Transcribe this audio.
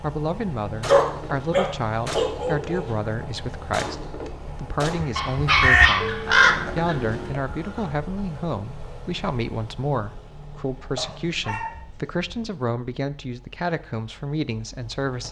Our beloved mother, our little child, our dear brother is with Christ. The parting is only for a time. Yonder, in our beautiful heavenly home, we shall meet once more. Cruel persecution. The Christians of Rome began to use the catacombs for meetings and services.